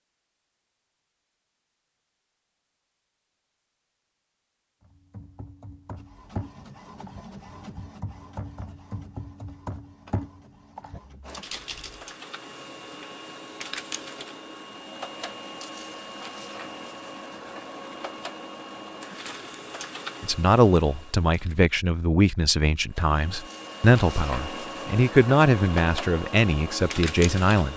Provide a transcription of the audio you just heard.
It's not a little to my conviction of the weakness of ancient times. Mental power, and he could not have been master of any except the adjacent island.